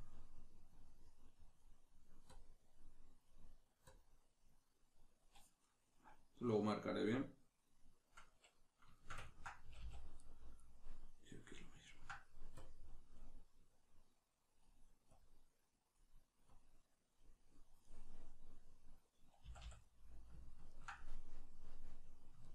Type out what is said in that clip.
Lo marcaré bien.